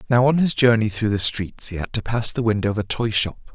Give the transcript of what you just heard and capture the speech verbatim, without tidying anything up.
Now on his journey through the streets he had to pass the window of a toy shop,